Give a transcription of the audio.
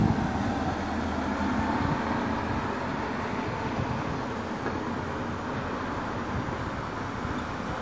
(no speech)